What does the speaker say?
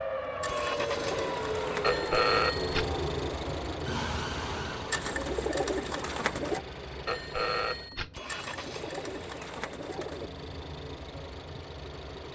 (no speech)